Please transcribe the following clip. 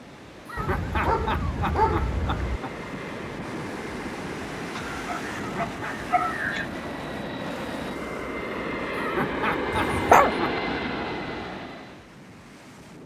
(no speech)